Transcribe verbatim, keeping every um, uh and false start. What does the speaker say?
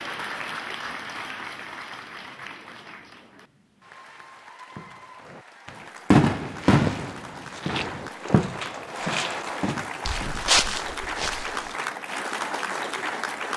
(no speech)